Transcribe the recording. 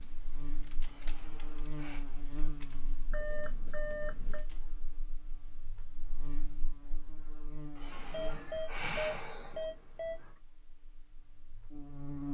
(no speech)